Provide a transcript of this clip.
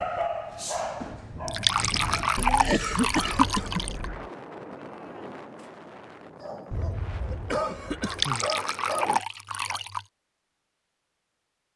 (no speech)